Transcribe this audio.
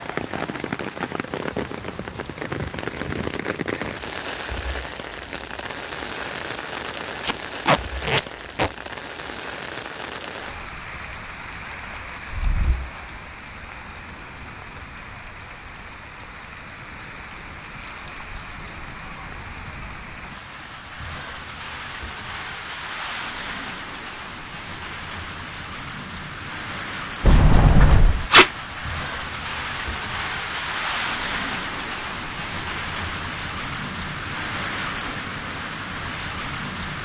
(no speech)